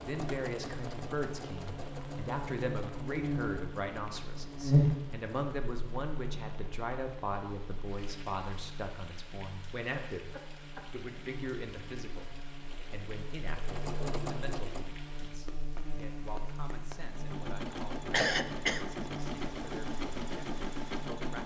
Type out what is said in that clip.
Then various kinds of birds came, and after them a great herd of rhinoceroses. And among them was one which had the dried up body of the boy's father stuck on its horn. When active, it would figure in the physical, and when inactive, in the mental figures. Yet, while common sense and what I call rational empiricism stand for their full conjecture, no